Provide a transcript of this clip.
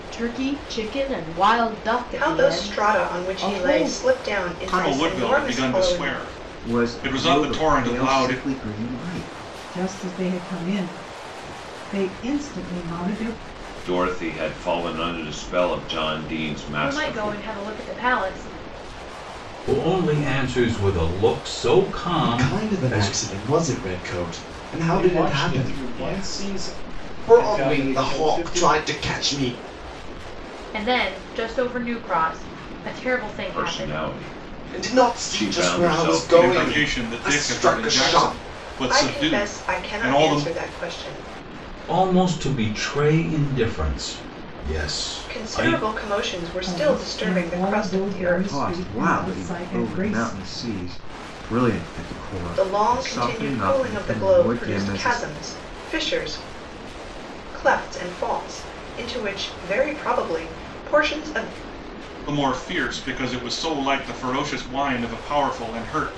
turkey, chicken, and wild duck. How those strata on which he lay slipped down into Colonel Woodville had begun to swear. It was not the torrent of loud. Just as they had come in, they instantly mounted their... Dorothy had fallen under the spell of John Dean's masterful... We might go and have a look at the palace. Who only answers with a look so calm... Kind of an accident, was it, Redcoat? And how did it happen? Yes. Broadwing the hawk tried to catch me. And then, just over New Cross, a terrible thing happened. I did not see just where I was going. I struck a shot. But I confess I cannot answer that question. Almost to betray indifference. Yes. Considerable commotions were still disturbing the crust of the earth. Wow, over mountain seas. Brilliant at the core. The long continued cooling of the globe produced chasms, fissures, clefts and faults, into which, very probably, portions of... The more fierce because it was so like the ferocious whine of a powerful and hurt